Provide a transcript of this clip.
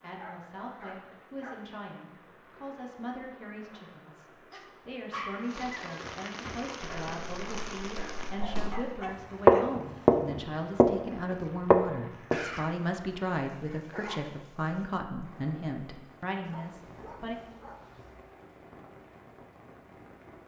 Admiral Southwick, who is enjoying, calls us Mother Carey's chickens. They are stormy festivals and are supposed to go out over the seas and show good birds the way home. When the child is taken out of the warm water, its body must be dried with a kerchief of fine cotton and hemmed. Writing this,